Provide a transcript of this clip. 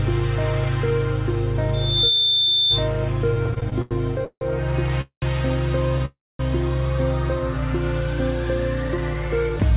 (no speech)